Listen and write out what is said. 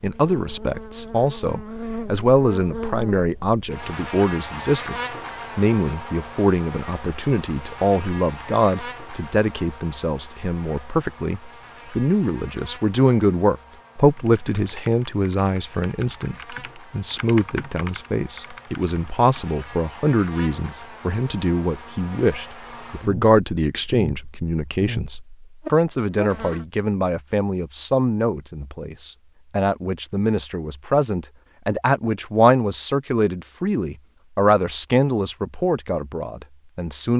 in other respects also, as well as in the primary object of the order's existence, namely the affording of an opportunity to all who loved God to dedicate themselves to Him more perfectly, the new religious were doing good work. Pope lifted his hand to his eyes for an instant and smoothed it down his face. It was impossible for 100 reasons for him to do what he wished with regard to the exchange of communications. Occurrence of a dinner party given by a family of some note in the place, and at which the minister was present, and at which wine was circulated freely, a rather scandalous report got abroad, and soon